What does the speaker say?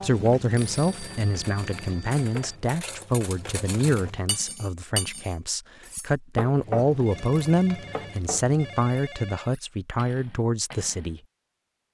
Sir Walter himself and his mounted companions dashed forward to the nearer tents of the French camps, cut down all who opposed them, and setting fire to the huts retired towards the city.